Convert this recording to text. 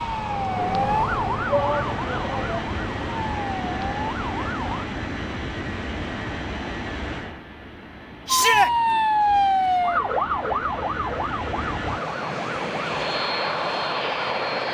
(no speech)